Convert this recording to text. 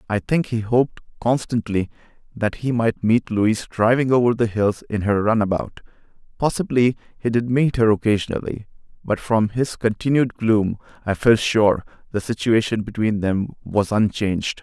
I think he hoped constantly that he might meet Louise driving over the hills in her runabout. Possibly he did meet her occasionally, but from his continued gloom, I felt sure the situation between them was unchanged.